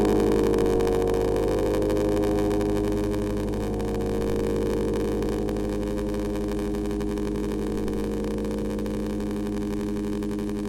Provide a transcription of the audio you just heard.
(no speech)